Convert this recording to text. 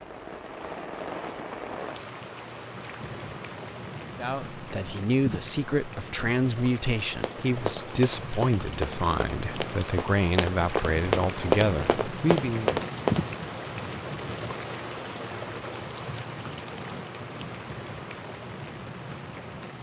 Doubt that he knew the secret of transmutation. He was disappointed to find that the grain evaporated altogether, leaving